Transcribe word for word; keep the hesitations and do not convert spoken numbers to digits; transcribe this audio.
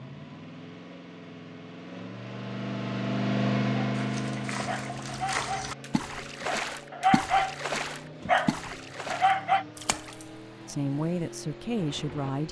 Same way that Sir Kay should ride.